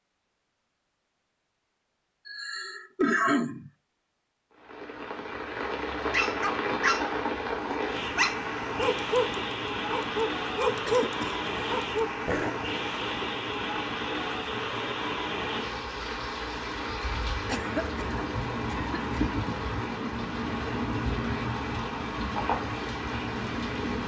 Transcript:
(no speech)